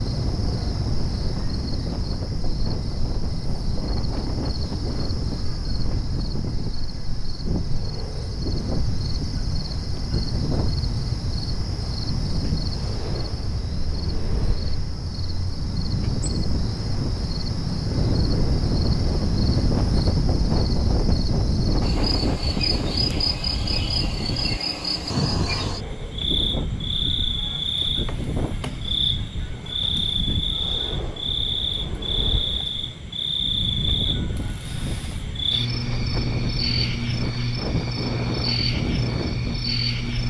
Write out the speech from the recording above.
(no speech)